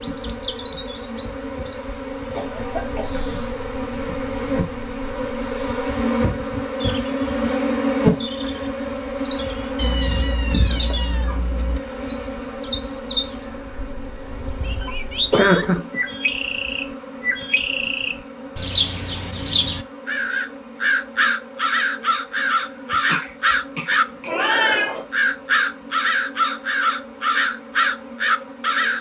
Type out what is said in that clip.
(no speech)